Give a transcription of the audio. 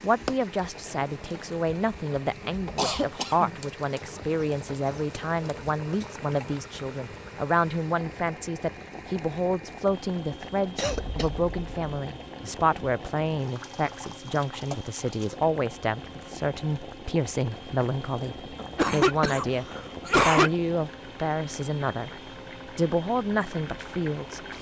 What we have just said takes away nothing of the anguish of heart which one experiences every time that one meets one of these children, around whom one fancies that he beholds floating the threads of a broken family. The spot where a plain effects its junction with the city is always stamped with a certain piercing melancholy. It is one idea, the banlieue of Paris is another. To behold nothing but fields,